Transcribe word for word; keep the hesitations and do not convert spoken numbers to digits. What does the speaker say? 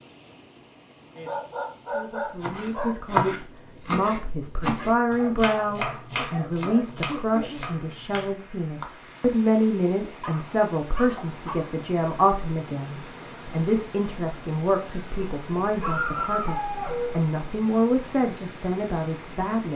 Relieved his coat, mopped his perspiring brow, and released the crushed and disheveled Phoenix. It took many minutes and several persons to get the gem off him again, and this interesting work took people's minds off the carpet, and nothing more was said just then about its badness.